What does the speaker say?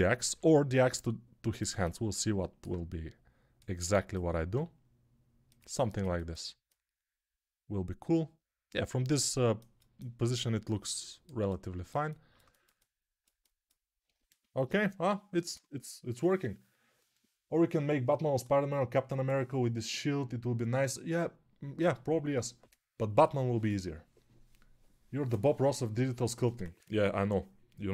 the axe, or the axe to his hands. We'll see what will be exactly what I do. Something like this will be cool. Yeah, from this position it looks relatively fine. Okay, it's working. Or we can make Batman or Spider-Man or Captain America with this shield. It will be nice. Yeah, probably yes. But Batman will be easier. You're the Bob Ross of digital sculpting. Yeah, I know.